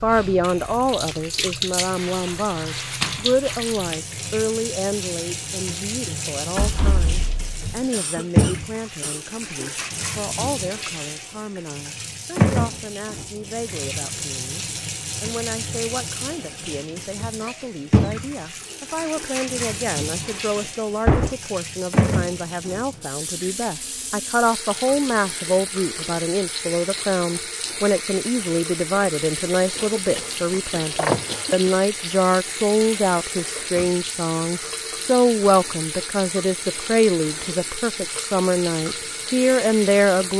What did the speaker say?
Far beyond all others is Madame Lombard, good alike, early and late, and beautiful at all times. Any of them may be planted in company, for all their colors harmonize. Friends often ask me vaguely about peonies, and when I say what kind of peonies, they have not the least idea. If I were planting again, I should grow a still larger proportion of the kinds I have now found to do best. I cut off the whole mass of old root about an inch below the crown, when it can easily be divided into nice little bits for replanting. The nightjar trolls out his strange song, so welcome because it is the prelude to the perfect summer night. Here and there a